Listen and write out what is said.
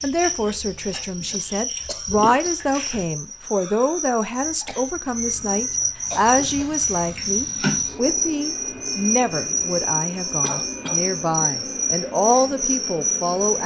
And therefore, Sir Tristram, she said, ride as thou came, for though thou hadst overcome this knight, as ye was likely, with thee never would I have gone near by, and all the people follow